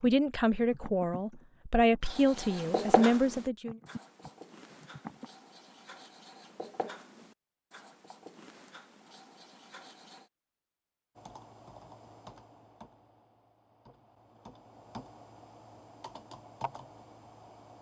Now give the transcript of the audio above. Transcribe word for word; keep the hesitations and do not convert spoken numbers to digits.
We didn't come here to quarrel, but I appeal to you as members of the junior...